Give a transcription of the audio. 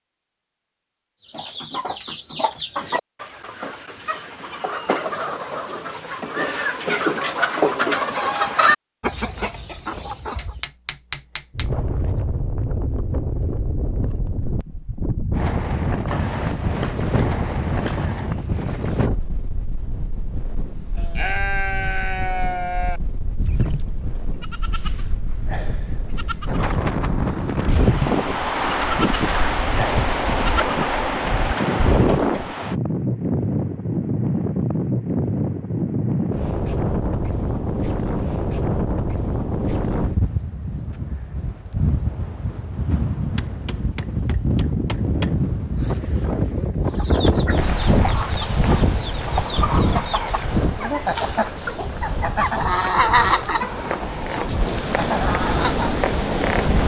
(no speech)